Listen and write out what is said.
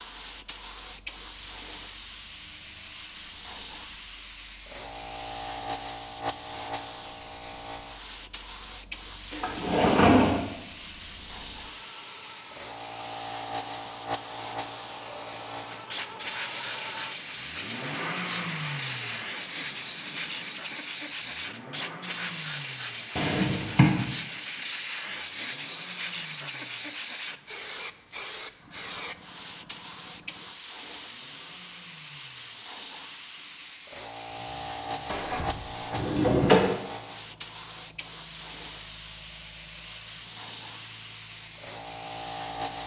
(no speech)